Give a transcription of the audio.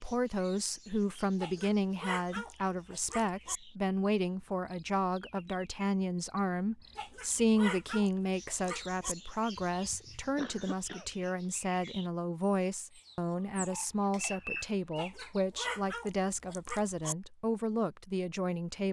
Porthos, who from the beginning had, out of respect, been waiting for a jog of D'Artagnan's arm, seeing the king make such rapid progress, turned to the musketeer and said in a low voice, at a small separate table, which, like the desk of a president, overlooked the adjoining table.